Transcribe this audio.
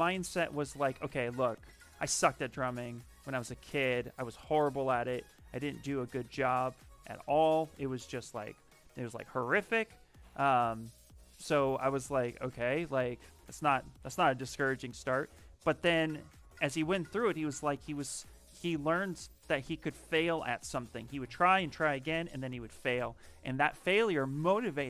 mindset was like, okay, look, I sucked at drumming when I was a kid. I was horrible at it. I didn't do a good job at all. It was just like, it was like horrific. So I was like, okay, like that's not a discouraging start. But then as he went through it, he was like, he learned that he could fail at something. He would try and try again, and then he would fail. And that failure motivated